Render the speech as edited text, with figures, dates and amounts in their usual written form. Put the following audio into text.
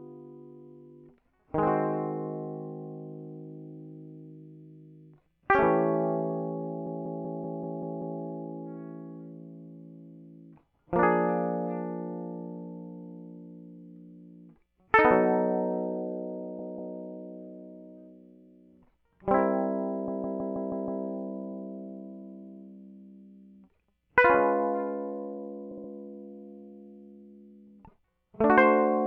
(no speech)